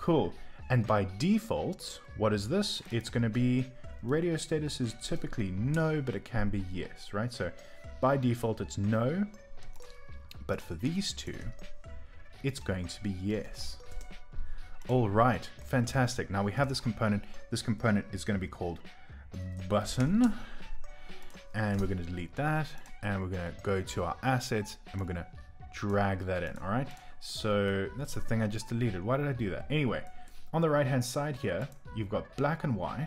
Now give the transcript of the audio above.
Cool. And by default, what is this? It's going to be radio status is typically no, but it can be yes, right? So by default, it's no. But for these two, it's going to be yes. All right, fantastic. Now we have this component. This component is going to be called button. And we're going to delete that. And we're going to go to our assets and we're going to drag that in. All right. So that's the thing I just deleted. Why did I do that? Anyway, on the right hand side here, you've got black and white.